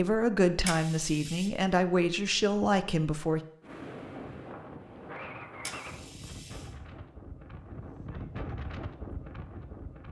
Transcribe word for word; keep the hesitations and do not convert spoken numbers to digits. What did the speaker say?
gave her a good time this evening, and I wager she'll like him before he...